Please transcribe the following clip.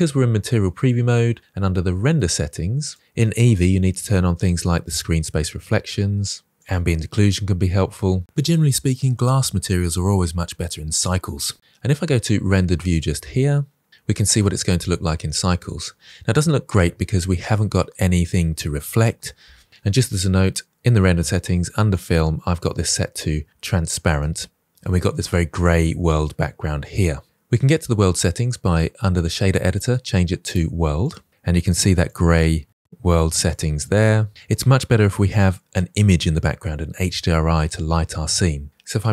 Because we're in material preview mode and under the render settings, in Eevee you need to turn on things like the screen space reflections, ambient occlusion can be helpful, but generally speaking glass materials are always much better in cycles. And if I go to rendered view just here, we can see what it's going to look like in cycles. Now it doesn't look great because we haven't got anything to reflect, and just as a note, in the render settings under film I've got this set to transparent, and we've got this very grey world background here. We can get to the world settings by, under the shader editor, change it to world, and you can see that grey world settings there. It's much better if we have an image in the background, an HDRI to light our scene. So if I